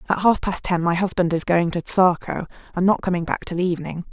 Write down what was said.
At 10:30 my husband is going to Tsarko and not coming back till evening.